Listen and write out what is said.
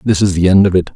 This is the end of it.